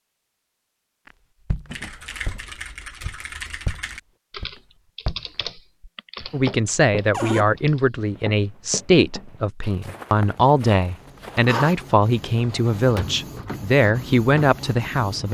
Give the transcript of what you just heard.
We can say that we are inwardly in a state of pain. On all day, and at nightfall he came to a village. There he went up to the house of